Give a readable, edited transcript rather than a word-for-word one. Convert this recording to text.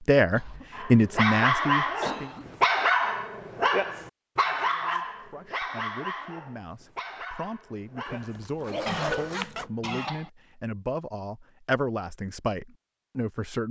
there in its nasty, crushed and ridiculed mouse promptly becomes absorbed in holy, malignant, and above all, everlasting spite. No, for certain